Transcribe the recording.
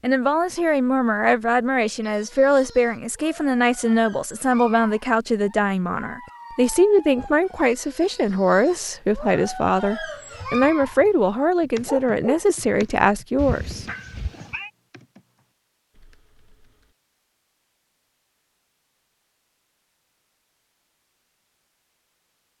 An involuntary murmur of admiration at his fearless bearing escaped from the knights and nobles assembled round the couch of the dying monarch. "They seem to think mine quite sufficient, Horace," replied his father, "and I'm afraid will hardly consider it necessary to ask yours."